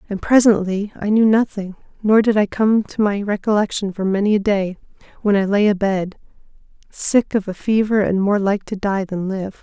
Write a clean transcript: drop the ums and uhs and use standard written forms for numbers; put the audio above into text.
and presently I knew nothing, nor did I come to my recollection for many a day, when I lay abed, sick of a fever and more like to die than live.